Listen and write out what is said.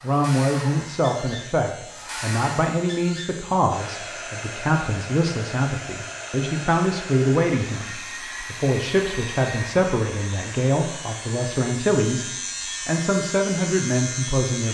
Rum was in itself an effect, and not by any means the cause, of the captain's listless apathy, as he found his fleet awaiting him. The 4 ships which had been separated in that gale off the Lesser Antilles, and some 700 men composing their